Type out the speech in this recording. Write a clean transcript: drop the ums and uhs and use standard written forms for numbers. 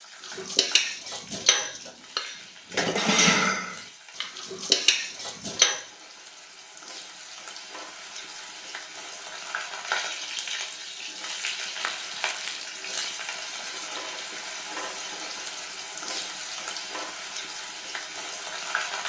(no speech)